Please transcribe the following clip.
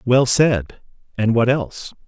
Well said. And what else?